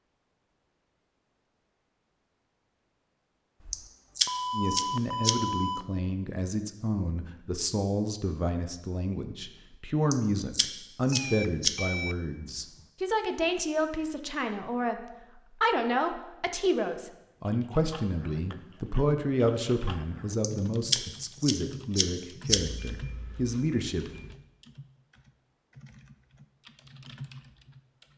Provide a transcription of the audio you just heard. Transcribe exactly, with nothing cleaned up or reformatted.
is inevitably claimed as its own the soul's divinest language, pure music, unfettered by words. She's like a dainty old piece of china, or a, I don't know, a tea rose. Unquestionably, the poetry of Chopin is of the most exquisite lyric character. His leadership